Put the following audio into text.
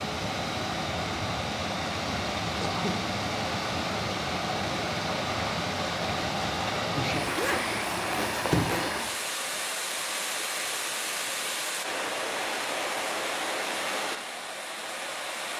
(no speech)